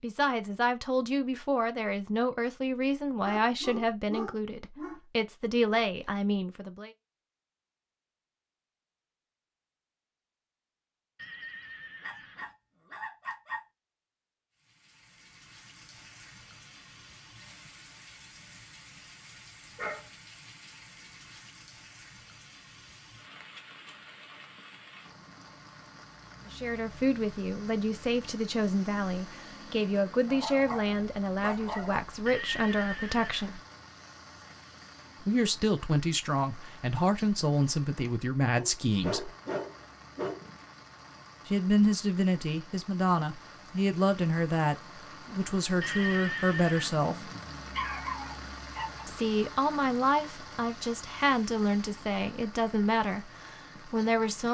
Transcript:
Besides, as I've told you before, there is no earthly reason why I should have been included. It's the delay, I mean, for the blade. Shared our food with you, led you safe to the Chosen Valley, gave you a goodly share of land, and allowed you to wax rich under our protection. We are still 20 strong, and heart and soul in sympathy with your mad schemes. She had been his divinity, his Madonna. He had loved in her that, which was her truer, her better self. See, all my life, I've just had to learn to say, it doesn't matter. When there were so